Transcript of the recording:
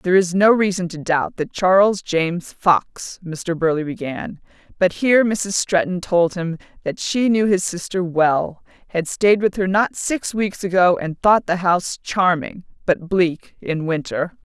"There is no reason to doubt that Charles James Fox," Mr. Burley began. But here Mrs. Stretton told him that she knew his sister well, had stayed with her not 6 weeks ago, and thought the house charming, but bleak in winter.